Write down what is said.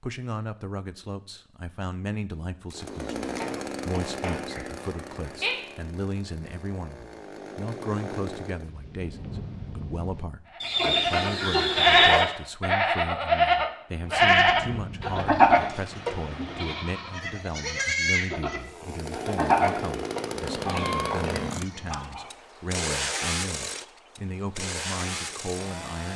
Pushing on up the rugged slopes, I found many delightful seclusions, moist banks at the foot of cliffs, and lilies in every one of them, not growing close together like daisies, but well apart, with plenty of room for the dogs to swim free and run. They have seen too much hard and oppressive toil to admit of the development of lily beauty, either in form or color, the speed of building new towns, railways, and mills, in the opening of mines of coal and iron